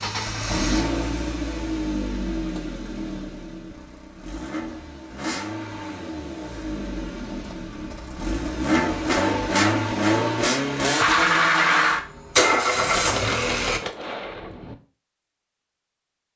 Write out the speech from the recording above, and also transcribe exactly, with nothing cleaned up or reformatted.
(no speech)